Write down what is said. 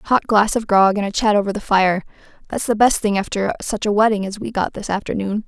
hot glass of grog and a chat over the fire. That's the best thing after such a wedding as we got this afternoon.